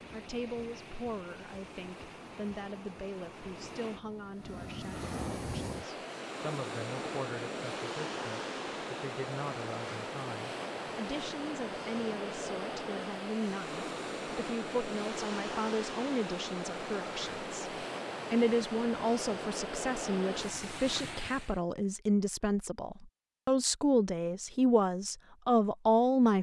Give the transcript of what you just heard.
Our table was poorer, I think, than that of the bailiff, who still hung on to our shattered connections. Some of them were quartered at such a distance that they did not arrive in time. Editions of any other sort there had been none, but a few footnotes on my father's own editions of corrections. And it is one also for success in which a sufficient capital is indispensable. Those school days he was, of all my